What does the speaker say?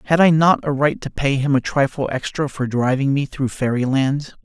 Had I not a right to pay him a trifle extra for driving me through fairyland?